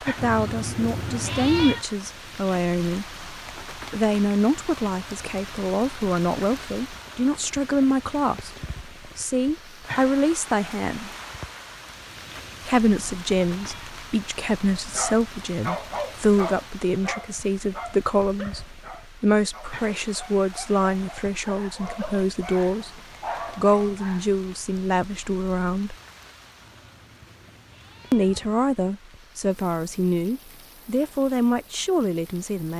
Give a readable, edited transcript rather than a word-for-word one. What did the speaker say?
But thou dost not disdain riches, O Ione. They know not what life is capable of who are not wealthy. Do not struggle in my clasp. See, I release thy hand. Cabinets of gems, each cabinet itself a gem, filled up with the intricacies of the columns. The most precious woods line the thresholds and compose the doors. Gold and jewels seem lavished all around. Not eater either, so far as he knew, therefore they might surely let him see the man.